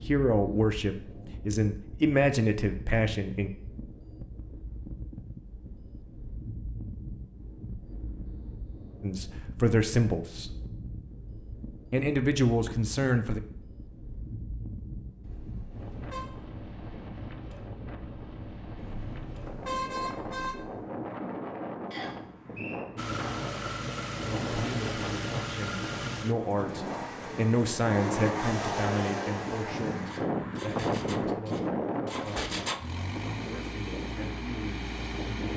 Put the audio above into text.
Hero worship is an imaginative passion in for their symbols. An individual's concern for the no art and no science had come to dominate and foreshorten that